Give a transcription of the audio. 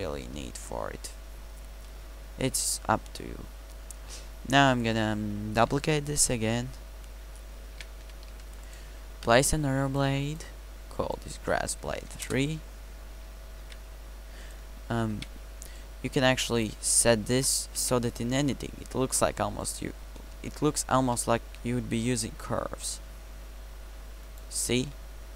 really need for it. It's up to you. Now I'm gonna duplicate this again. Place another blade. Call this grass blade 3. You can actually set this so that in anything it looks like almost like you would be using curves. See?